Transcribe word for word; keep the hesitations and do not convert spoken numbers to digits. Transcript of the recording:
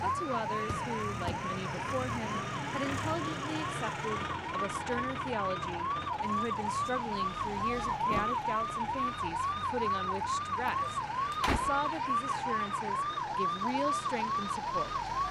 but to others who, like many before him, had intelligently accepted of a sterner theology and who had been struggling through years of chaotic doubts and fancies for footing on which to rest, he saw that these assurances give real strength and support,